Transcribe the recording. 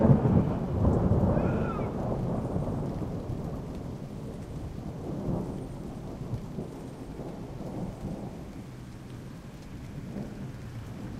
(no speech)